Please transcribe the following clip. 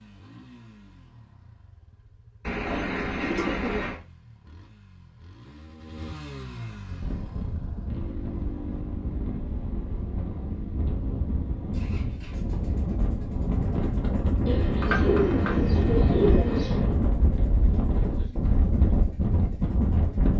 (no speech)